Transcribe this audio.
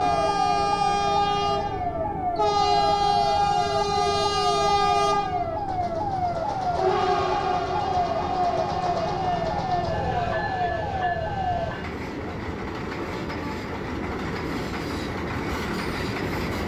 (no speech)